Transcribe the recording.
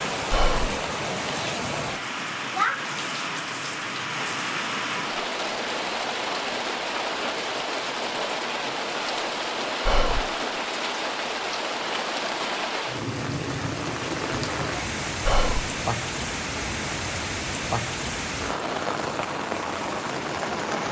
(no speech)